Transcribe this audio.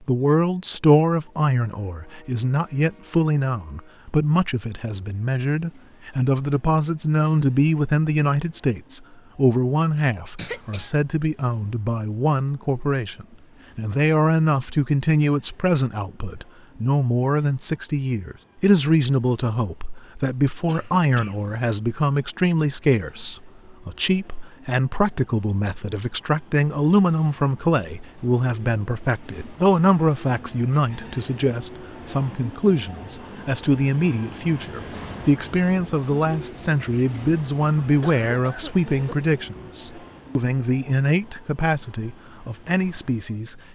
The world's store of iron ore is not yet fully known, but much of it has been measured, and of the deposits known to be within the United States, over one-half are said to be owned by one corporation, and they are enough to continue its present output no more than 60 years. It is reasonable to hope that before iron ore has become extremely scarce, a cheap and practicable method of extracting aluminum from clay will have been perfected, though a number of facts unite to suggest some conclusions as to the immediate future. The experience of the last century bids one beware of sweeping predictions, proving the innate capacity of any species